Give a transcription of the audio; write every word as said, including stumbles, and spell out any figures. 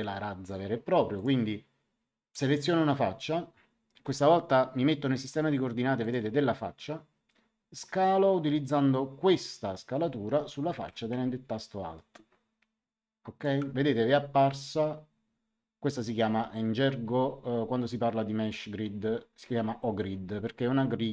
la razza vera e propria. Quindi seleziono una faccia, questa volta mi metto nel sistema di coordinate, vedete, della faccia, scalo utilizzando questa scalatura sulla faccia tenendo il tasto Alt. Ok, vedete, vi è apparsa, questa si chiama in gergo, eh, quando si parla di mesh grid, si chiama O-grid, perché è una grid